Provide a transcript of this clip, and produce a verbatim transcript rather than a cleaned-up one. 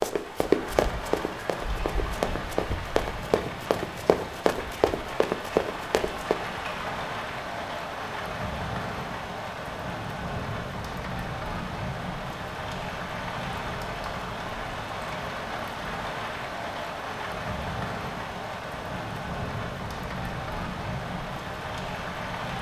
(no speech)